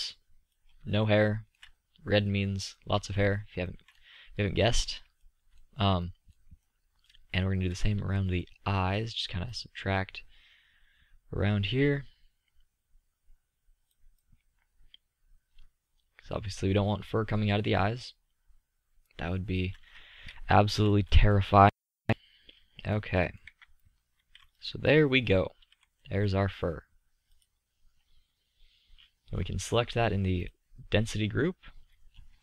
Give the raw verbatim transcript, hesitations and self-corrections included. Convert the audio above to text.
no hair. Red means lots of hair, if you haven't, if you haven't guessed. Um, and we're going to do the same around the eyes, just kind of subtract around here. Because obviously we don't want fur coming out of the eyes. That would be absolutely terrifying. Okay. So there we go. There's our fur. And we can select that in the density group.